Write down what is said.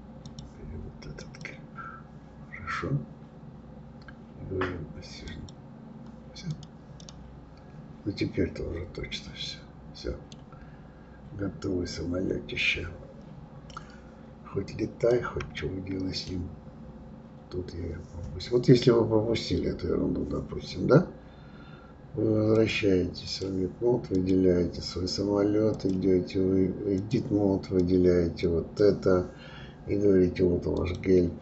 Вот этот как. Хорошо. Говорим достижение. Все. Ну теперь-то уже точно все. Все. Готовый самолетище. Хоть летай, хоть чего делай с ним. Тут я пропустил. Вот если вы пропустили эту ерунду, допустим, да? Вы возвращаетесь в Edit Mode, выделяете свой самолет, идете в Edit Mode, выделяете вот это и говорите, вот ваш гельп,